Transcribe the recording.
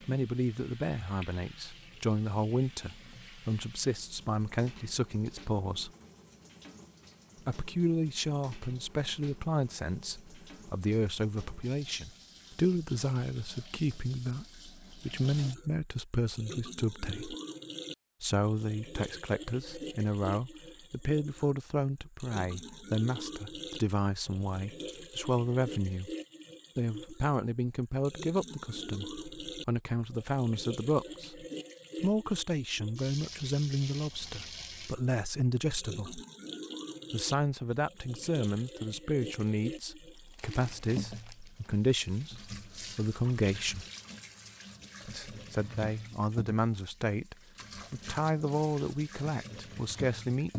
Many believe that the bear hibernates during the whole winter and subsists by mechanically sucking its paws. A peculiarly sharp and specially applied sense of the Earth's overpopulation, duly desirous of keeping that which many meritorious persons wish to obtain. So the tax collectors, in a row, appeared before the throne to pray their master to devise some way to swell the revenue. They have apparently been compelled to give up the custom on account of the foulness of the brooks. Small crustacean very much resembling the lobster, but less indigestible. The science of adapting sermons to the spiritual needs, capacities, and conditions of the congregation. Said they, are the demands of state. The tithe of all that we collect will scarcely meet